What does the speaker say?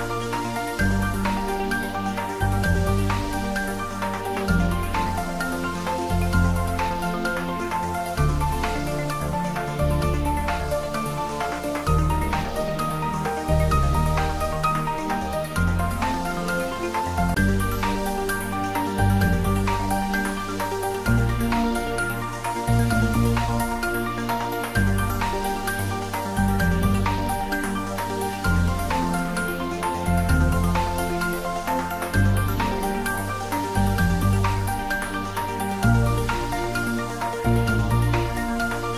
(no speech)